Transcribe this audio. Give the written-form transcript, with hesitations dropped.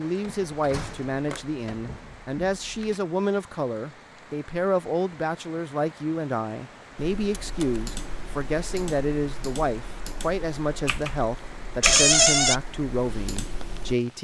leaves his wife to manage the inn, and as she is a woman of color, a pair of old bachelors like you and I may be excused for guessing that it is the wife, quite as much as the health, that sends him back to roving. JT.